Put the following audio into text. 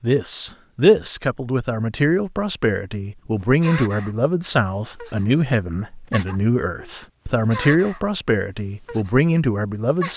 This, coupled with our material prosperity, will bring into our beloved South a new heaven and a new earth. With our material prosperity, will bring into our beloved